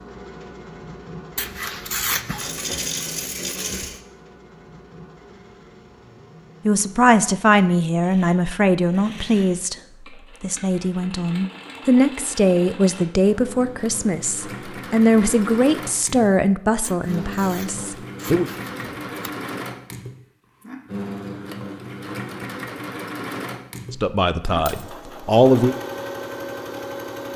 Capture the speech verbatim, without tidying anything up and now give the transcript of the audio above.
"You're surprised to find me here, and I'm afraid you're not pleased," this lady went on. The next day was the day before Christmas, and there was a great stir and bustle in the palace. Up by the tide, all of it